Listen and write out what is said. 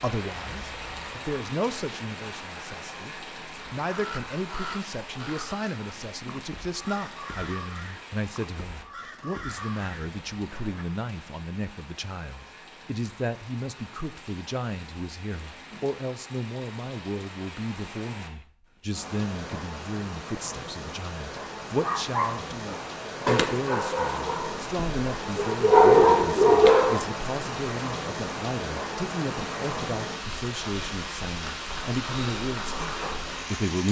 Otherwise, if there is no such universal necessity, neither can any preconception be a sign of a necessity which exists not. I ran in, and I said to him, "What was the matter that you were putting the knife on the neck of the child? It is that he must be cooked for the giant who is here, or else no more of my world will be before me." Just then we could be hearing the footsteps of the giant. What shall I do? I am very strong enough to be very brave and see is the possibility of that writer taking up an orthodox association of science and becoming a world scholar. If they remove